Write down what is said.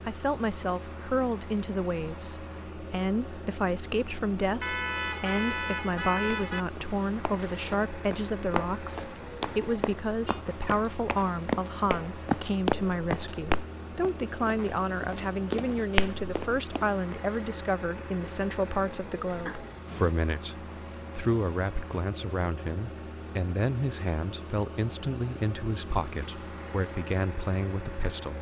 I felt myself hurled into the waves, and if I escaped from death, and if my body was not torn over the sharp edges of the rocks, it was because the powerful arm of Hans came to my rescue. Don't decline the honor of having given your name to the first island ever discovered in the central parts of the globe. For a minute, threw a rapid glance around him, and then his hand fell instantly into his pocket, where it began playing with the pistol.